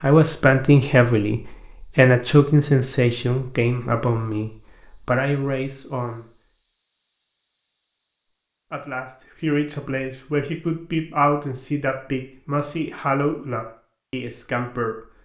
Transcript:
I was panting heavily, and a choking sensation came upon me, but I raced on. At last he reached a place where he could peep out and see that big, mossy, hollow log. He scampered